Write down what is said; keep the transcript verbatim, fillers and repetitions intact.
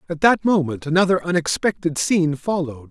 At that moment, another unexpected scene followed.